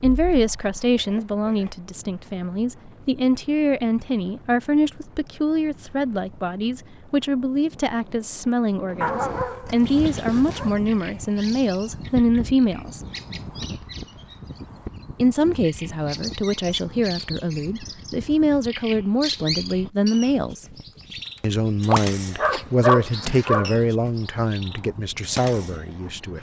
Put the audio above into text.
In various crustaceans belonging to distinct families, the anterior antennae are furnished with peculiar thread-like bodies which are believed to act as smelling organs, and these are much more numerous in the males than in the females. In some cases, however, to which I shall hereafter allude, the females are coloured more splendidly than the males. His own mind, whether it had taken a very long time to get Mr. Sowerberry used to it.